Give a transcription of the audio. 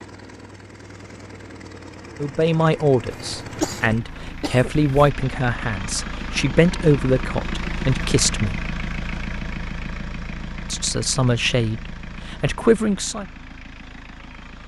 Obey my orders, and, carefully wiping her hands, she bent over the cot and kissed me. The summer shade, and quivering sight.